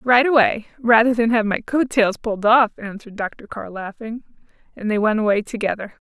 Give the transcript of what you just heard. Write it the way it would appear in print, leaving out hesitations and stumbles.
"Right away, rather than have my coattails pulled off," answered Dr. Carr, laughing, and they went away together.